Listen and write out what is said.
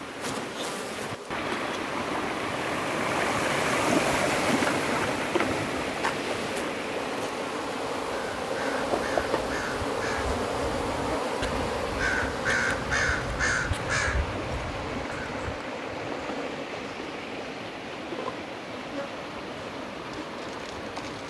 (no speech)